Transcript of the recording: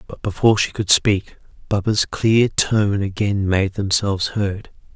But before she could speak, Bubba's clear tone again made themselves heard.